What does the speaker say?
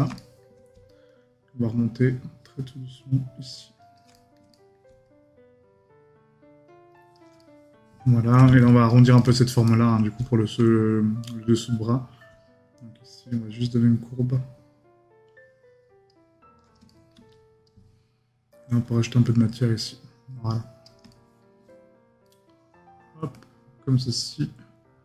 On va remonter très tout doucement ici. Voilà, et là on va arrondir un peu cette forme-là, hein, du coup pour le dessous de bras. Donc ici on va juste donner une courbe. Et on peut rajouter un peu de matière ici. Voilà. Hop, comme ceci.